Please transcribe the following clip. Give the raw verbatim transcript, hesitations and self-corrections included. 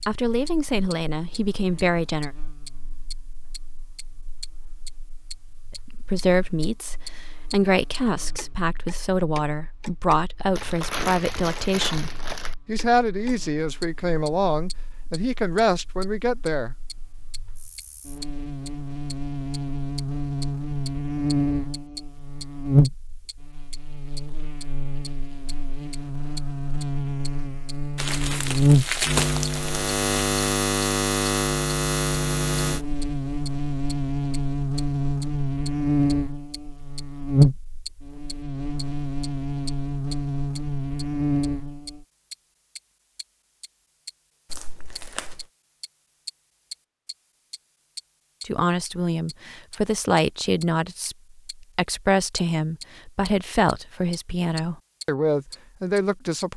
After leaving Saint Helena, he became very generous. Preserved meats and great casks packed with soda water, brought out for his private delectation. He's had it easy as we came along, and he can rest when we get there. To honest William, for the slight she had not expressed to him, but had felt for his piano. With, and they looked disappointed.